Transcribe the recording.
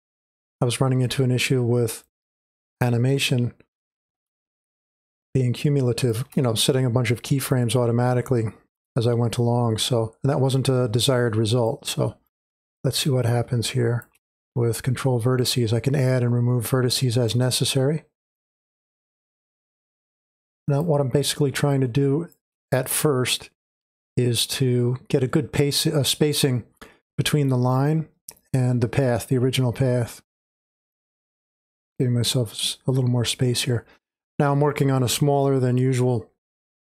I was running into an issue with animation being cumulative, you know, setting a bunch of keyframes automatically as I went along. So, and that wasn't a desired result. So let's see what happens here with control vertices. I can add and remove vertices as necessary. Now, what I'm basically trying to do at first is to get a good spacing between the line and the path, the original path. Giving myself a little more space here. Now I'm working on a smaller than usual